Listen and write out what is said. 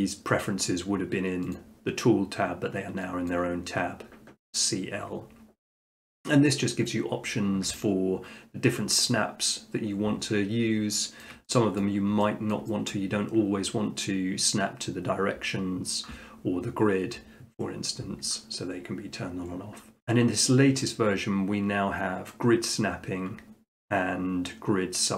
These preferences would have been in the Tool tab, but they are now in their own tab, CL. And this just gives you options for the different snaps that you want to use. Some of them you might not want to. You don't always want to snap to the directions or the grid, for instance, so they can be turned on and off. And in this latest version, we now have grid snapping and grid